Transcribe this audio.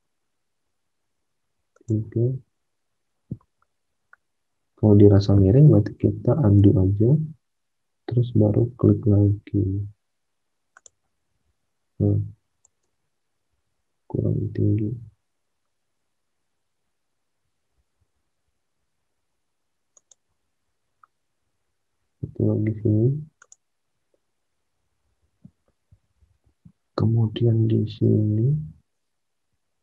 3. Kalau dirasa miring berarti kita undo aja, terus baru klik lagi. Nah, kurang tinggi. Satu lagi sini. Kemudian di sini